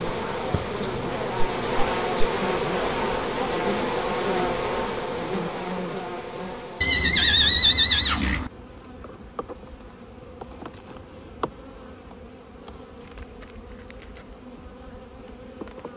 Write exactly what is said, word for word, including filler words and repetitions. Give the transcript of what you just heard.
(no speech)